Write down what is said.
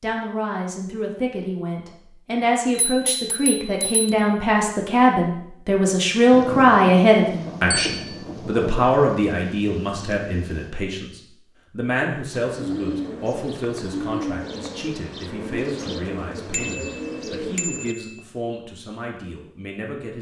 Down the rise and through a thicket he went, and as he approached the creek that came down past the cabin, there was a shrill cry ahead of him. Action. But the power of the ideal must have infinite patience. The man who sells his goods or fulfills his contract is cheated if he fails to realize payment, but he who gives form to some ideal may never get his